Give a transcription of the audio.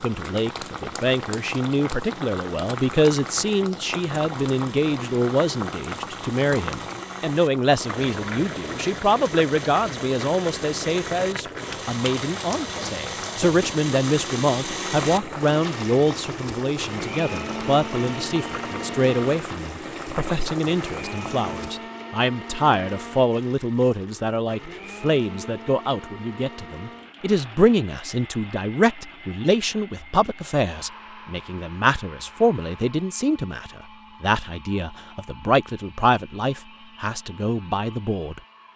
Winter Lake, the big banker, she knew particularly well, because it seemed she had been engaged or was engaged to marry him. "And knowing less of me than you do, she probably regards me as almost as safe as a maiden aunt, say." Sir Richmond and Miss Grammont had walked round the old circumvallation together, but Belinda Seyffert had strayed away from them, professing an interest in flowers. "I am tired of following little motives that are like flames that go out when you get to them. It is bringing us into direct relation with public affairs, making them matter as formerly they didn't seem to matter. That idea of the bright little private life has to go by the board."